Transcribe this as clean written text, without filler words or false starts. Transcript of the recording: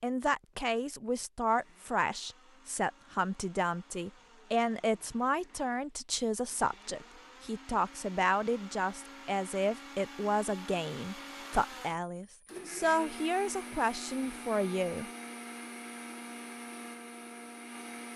In that case, we start fresh, said Humpty Dumpty, and it's my turn to choose a subject. He talks about it just as if it was a game, thought Alice. So here's a question for you.